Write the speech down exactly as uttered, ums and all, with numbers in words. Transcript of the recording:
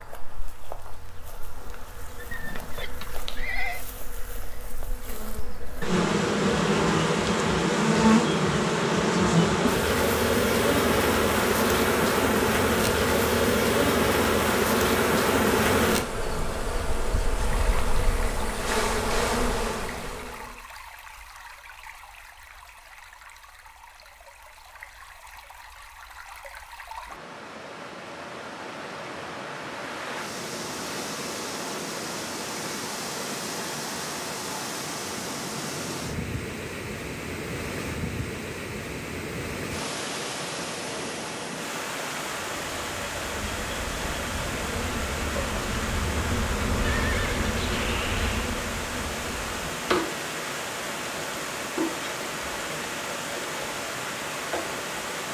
(no speech)